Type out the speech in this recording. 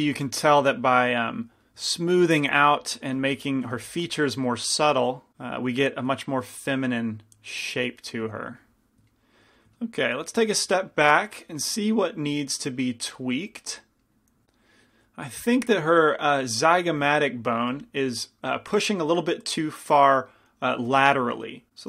You can tell that by smoothing out and making her features more subtle, we get a much more feminine shape to her. Okay, let's take a step back and see what needs to be tweaked. I think that her zygomatic bone is pushing a little bit too far laterally. So